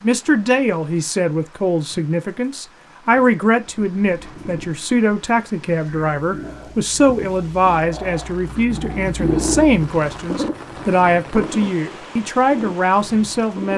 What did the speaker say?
"Mr. Dale," he said with cold significance, "I regret to admit that your pseudo-taxicab driver was so ill-advised as to refuse to answer the same questions that I have put to you. He tried to rouse himself